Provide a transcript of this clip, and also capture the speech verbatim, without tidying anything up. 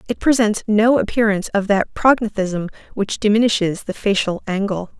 It presents no appearance of that prognathism which diminishes the facial angle.